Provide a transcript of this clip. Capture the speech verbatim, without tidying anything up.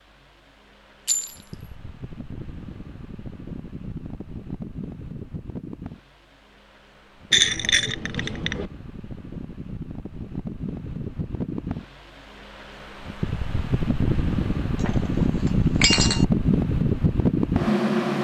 (no speech)